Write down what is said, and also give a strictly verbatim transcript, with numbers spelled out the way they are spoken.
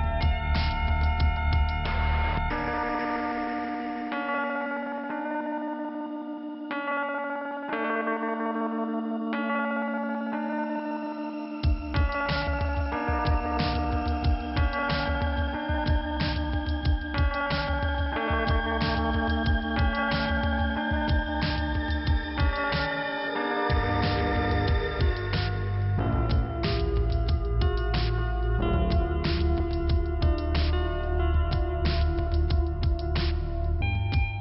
(no speech)